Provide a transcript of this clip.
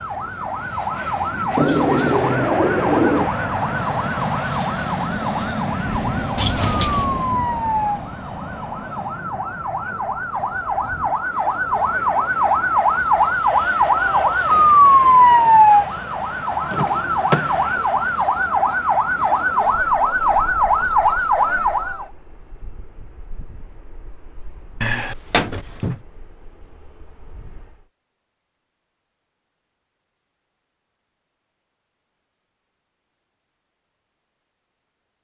(no speech)